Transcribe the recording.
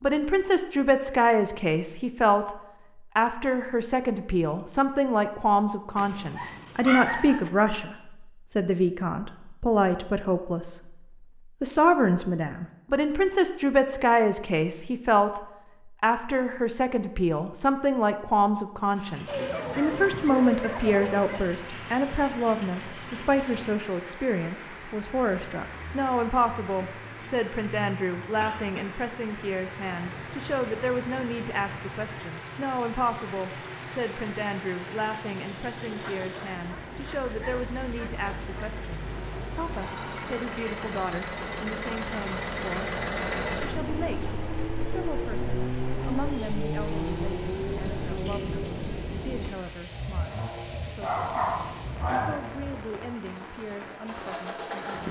But in Princess Drubetskaya's case he felt, after her second appeal, something like qualms of conscience. "I do not speak of Russia," said the Vicomte, polite but hopeless. "The sovereigns, madame." But in Princess Drubetskaya's case he felt, after her second appeal, something like qualms of conscience. In the first moment of Pierre's outburst, Anna Pavlovna, despite her social experience, was horror-struck. "No, impossible," said Prince Andrew, laughing and pressing Pierre's hand to show that there was no need to ask the question. "No, impossible," said Prince Andrew, laughing and pressing Pierre's hand to show that there was no need to ask the question. "Papa," said his beautiful daughter, in the same tone as before, "we shall be late. Several persons, among them the elderly lady, Anna Pavlovna, did, however, smile, so to speak, as though agreeably ending Pierre's unpleasant and